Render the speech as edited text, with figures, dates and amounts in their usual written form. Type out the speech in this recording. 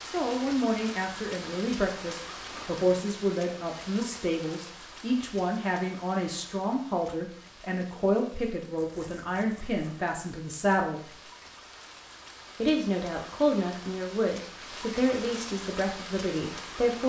So, one morning after an early breakfast, the horses were led up from the stables, each one having on a strong halter and a coiled picket rope with an iron pin fastened to the saddle. "It is, no doubt, cold enough in your wood, but there at least is the breath of liberty. Therefore